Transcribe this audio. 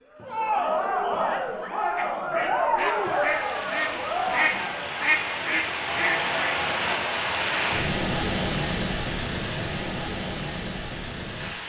(no speech)